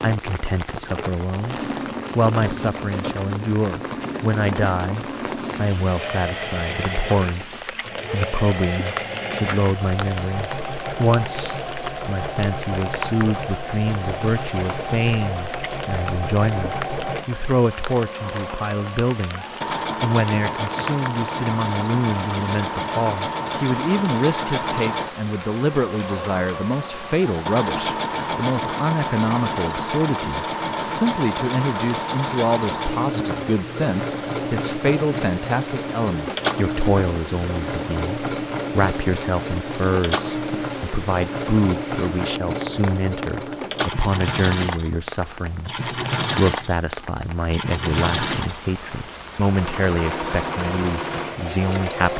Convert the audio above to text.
I am content to suffer alone. While my suffering shall endure, when I die, I am well satisfied that abhorrence and opprobrium should load my memory. Once my fancy was soothed with dreams of virtue, of fame, and of enjoyment. You throw a torch into a pile of buildings, and when they are consumed you sit among the ruins and lament the fall. He would even risk his cakes and would deliberately desire the most fatal rubbish, the most uneconomical absurdity, simply to introduce into all this positive good sense his fatal fantastic element. Your toil is only beginning. Wrap yourself in furs and provide food, for we shall soon enter upon a journey where your sufferings will satisfy my everlasting hatred. Momentarily expecting release is the only happiness